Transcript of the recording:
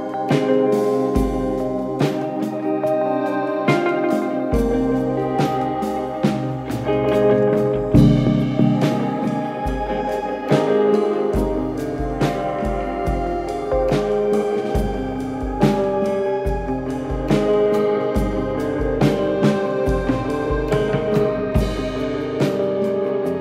(no speech)